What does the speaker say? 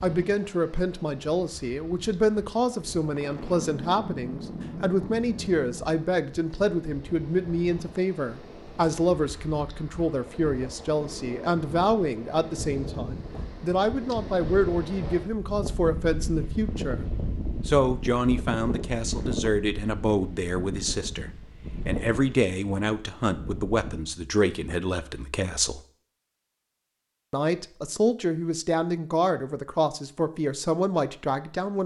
I began to repent my jealousy, which had been the cause of so many unpleasant happenings, and with many tears I begged and pled with him to admit me into favor, as lovers cannot control their furious jealousy, and vowing, at the same time, that I would not by word or deed give him cause for offense in the future. So Johnny found the castle deserted and abode there with his sister, and every day went out to hunt with the weapons the Draken had left in the castle. Night, a soldier who was standing guard over the crosses for fear someone might drag down one